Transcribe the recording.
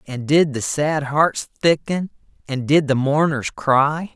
And did the sad hearts thicken? And did the mourners cry?